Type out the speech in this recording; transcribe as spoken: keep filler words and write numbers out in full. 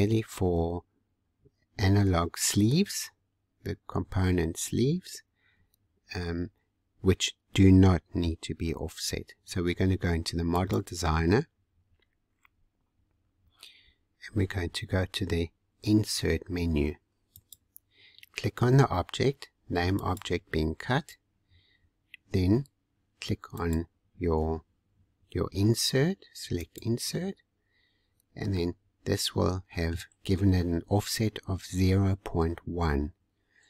Really for analog sleeves, the component sleeves, um, which do not need to be offset. So we're going to go into the Model Designer, and we're going to go to the Insert menu. Click on the object, name object being cut, then click on your, your insert, select Insert, and then this will have given it an offset of zero point one.